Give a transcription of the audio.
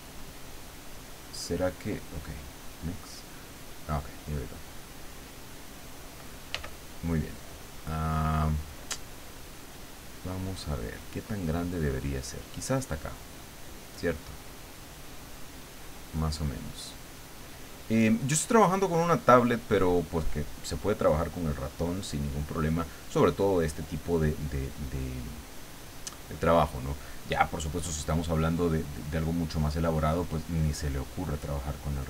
¿Será que...? Ok, next. Ok, here we go. Muy bien. Vamos a ver, ¿qué tan grande debería ser? Quizá hasta acá, ¿cierto? Más o menos. Yo estoy trabajando con una tablet, pero porque se puede trabajar con el ratón sin ningún problema, sobre todo este tipo de trabajo, ¿no? Ya, por supuesto, si estamos hablando de algo mucho más elaborado, pues ni se le ocurre trabajar con el